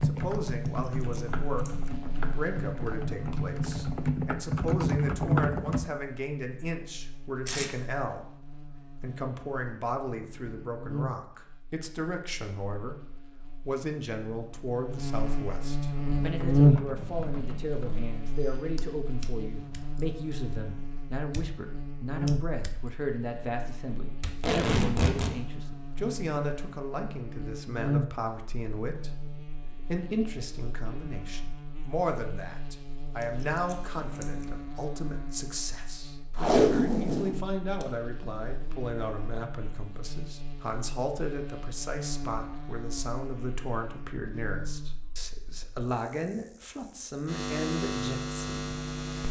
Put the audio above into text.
Supposing, while he was at work, a breakup were to take place, and supposing the torrent, once having gained an inch, were to take an ell, and come pouring bodily through the broken rock. Its direction, however, was in general toward the southwest. Benedetto, you are fallen into terrible hands. They are ready to open for you. Make use of them. Not a whisper, not a breath was heard in that vast assembly. Everyone waited anxiously. Josiana took a liking to this man of poverty and wit. An interesting combination. More than that, I am now confident of ultimate success. Very easily find out, I replied, pulling out a map and compasses. Hans halted at the precise spot where the sound of the torrent appeared nearest. Lagen, flotsam, and jetsam.